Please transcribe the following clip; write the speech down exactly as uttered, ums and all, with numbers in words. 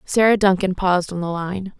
Sarah Duncan paused on the line.